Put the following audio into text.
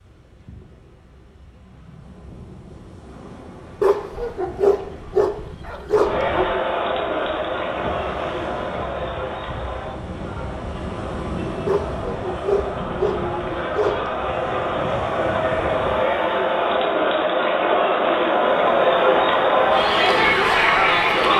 (no speech)